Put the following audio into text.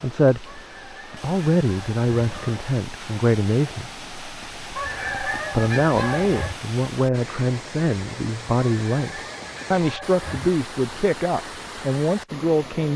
and said, "Already did I rest content from great amazement, but I'm now amazed in what way I transcend these bodies' life." Time he struck the beast with kick up, and once the girl came